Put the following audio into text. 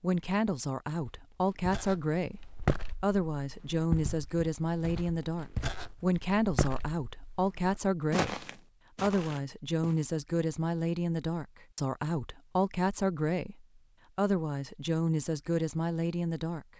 When candles are out, all cats are grey. Otherwise, Joan is as good as my lady in the dark. When candles are out, all cats are grey. Otherwise, Joan is as good as my lady in the dark. Are out, all cats are grey. Otherwise, Joan is as good as my lady in the dark.